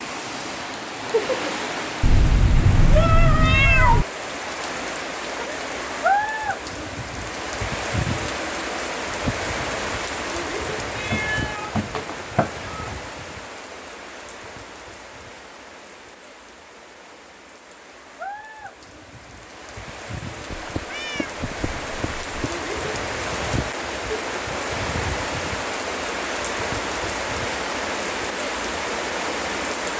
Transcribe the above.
(no speech)